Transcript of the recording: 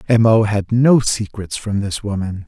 Emo had no secrets from this woman.